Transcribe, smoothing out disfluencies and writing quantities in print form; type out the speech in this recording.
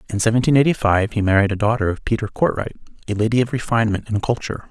In 1785, he married a daughter of Peter Kortright, a lady of refinement and culture,